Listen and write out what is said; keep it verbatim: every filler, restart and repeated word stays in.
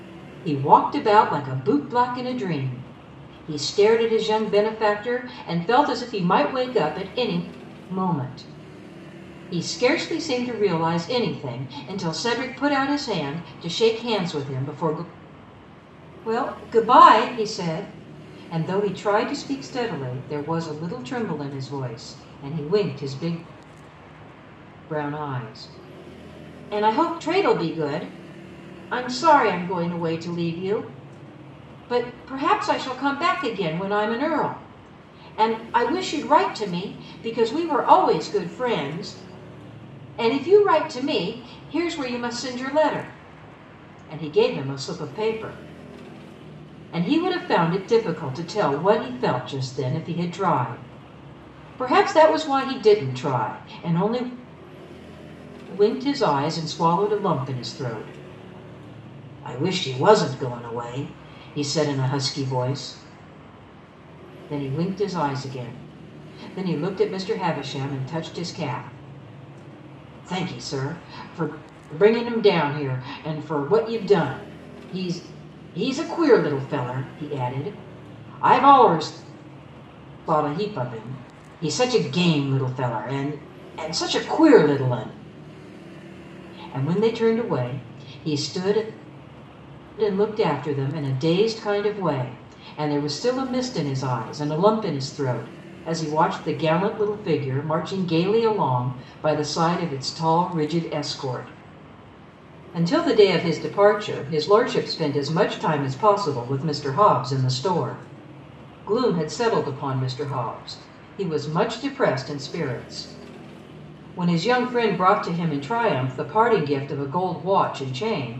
He walked about like a bootblack in a dream. He stared at his young benefactor and felt as if he might wake up at any moment. He scarcely seemed to realize anything until Cedric put out his hand to shake hands with him before go Well, goodbye, he said, and though he tried to speak steadily, there was a little tremble in his voice, and he winked his big brown eyes. And I hope trade'll be good. I'm sorry I'm going away to leave you, but perhaps I shall come back again when I'm an earl. And I wish you'd write to me, because we were always good friends. And if you write to me, here's where you must send your letter. And he gave him a slip of paper. And he would have found it difficult to tell what he felt just then if he had tried. Perhaps that was why he didn't try, and only winked his eyes and swallowed a lump in his throat. I wish he wasn't going away, he said in a husky voice. Then he winked his eyes again. Then he looked at Mister Havisham and touched his cap. Thank you, sir, for bringing him down here and for what you've done. He's, he's a queer little feller, he added. I've always thought a heap of him. He's such a game little feller and, and such a queer little one. And when they turned away, he stood and looked after them in a dazed kind of way, and there was still a mist in his eyes and a lump in his throat as he watched the gallant little figure marching gaily along by the side of its tall, rigid escort. Until the day of his departure, his lordship spent as much time as possible with Mister Hobbs in the store. Gloom had settled upon Mister Hobbs. He was much depressed in spirits. When his young friend brought to him in triumph the parting gift of a gold watch and chain,